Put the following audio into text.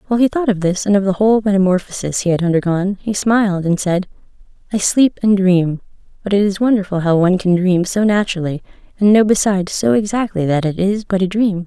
While he thought of this and of the whole metamorphosis he had undergone, he smiled and said, "I sleep and dream, but it is wonderful how one can dream so naturally, and know besides so exactly that it is but a dream."